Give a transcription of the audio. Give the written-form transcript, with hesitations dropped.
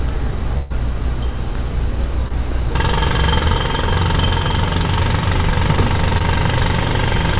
(no speech)